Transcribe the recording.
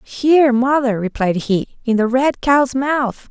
"Here, mother," replied he, "in the red cow's mouth."